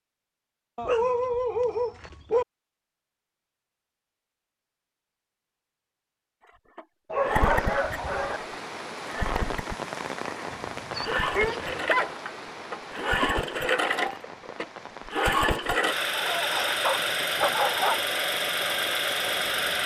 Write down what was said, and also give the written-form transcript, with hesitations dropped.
(no speech)